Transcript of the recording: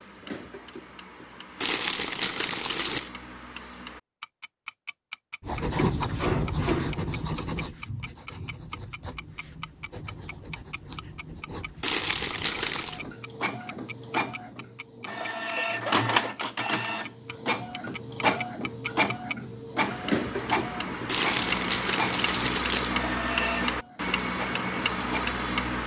(no speech)